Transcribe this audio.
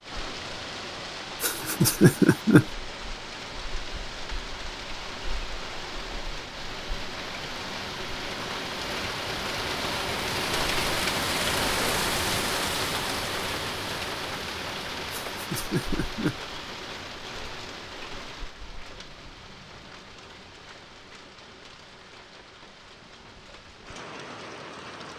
(no speech)